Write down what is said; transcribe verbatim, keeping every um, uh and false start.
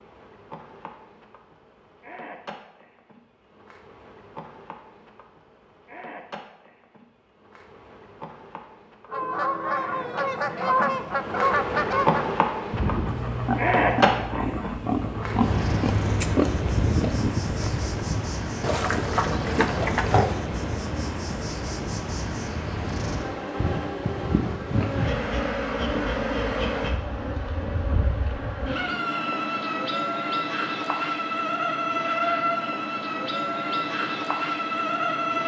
(no speech)